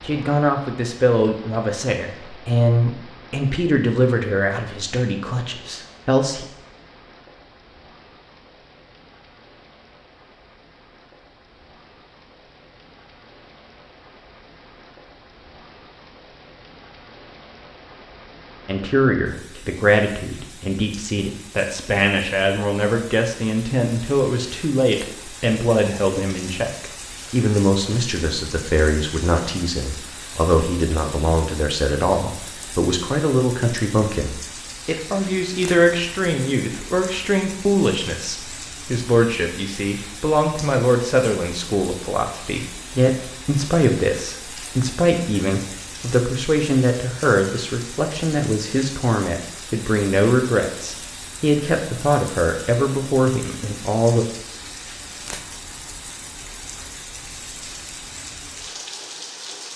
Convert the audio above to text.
She had gone off with this fellow Lavaser, and Peter delivered her out of his dirty clutches. Elsie. Anterior to the gratitude and deep-seated. That Spanish admiral never guessed the intent until it was too late, and blood held him in check. Even the most mischievous of the fairies would not tease him, although he did not belong to their set at all, but was quite a little country bumpkin. It argues either extreme youth or extreme foolishness. His lordship, you see, belonged to my Lord Sutherland's school of philosophy. Yet, in spite of this, in spite even of the persuasion that to her this reflection that was his torment could bring no regrets, he had kept the thought of her ever before him in all the